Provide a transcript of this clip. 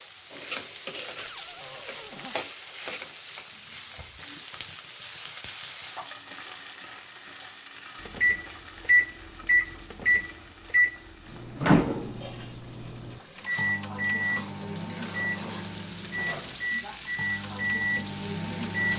(no speech)